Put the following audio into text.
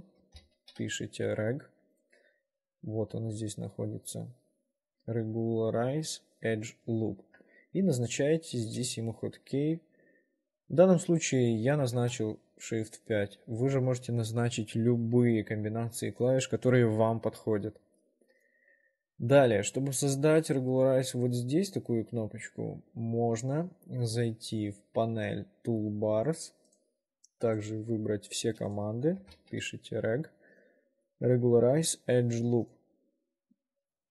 пишите reg. Вот он здесь находится. Regularize Edge Loop. И назначаете здесь ему hotkey. В данном случае я назначил Shift 5. Вы же можете назначить любые комбинации клавиш, которые вам подходят. Далее, чтобы создать Regularize вот здесь такую кнопочку, можно зайти в панель Toolbars, также выбрать все команды, пишите reg, Regularize Edge Loop.